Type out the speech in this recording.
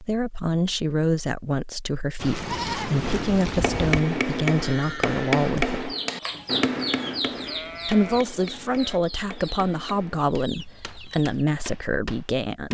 Thereupon she rose at once to her feet, and picking up a stone, began to knock on the wall with it. Convulsive frontal attack upon the hobgoblin, and the massacre began.